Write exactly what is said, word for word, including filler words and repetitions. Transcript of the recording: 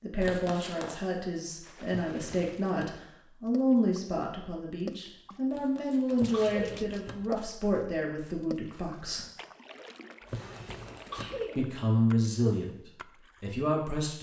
The Père Blanchard's hut is, an I mistake not, a lonely spot upon the beach, and our men will enjoy a bit of rough sport there with the wounded fox. Become resilient. If you are pressed